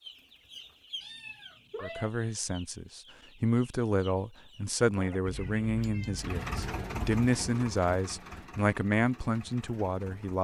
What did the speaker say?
To recover his senses, he moved a little, and suddenly there was a ringing in his ears, dimness in his eyes, and like a man plunged into water, he lost